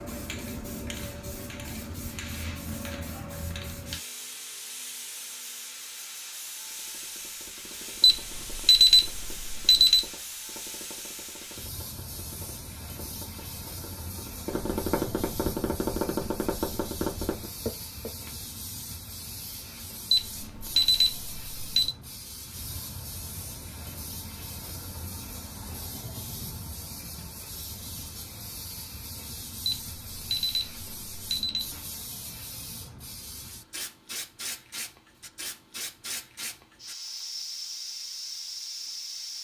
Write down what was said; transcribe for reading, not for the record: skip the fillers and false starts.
(no speech)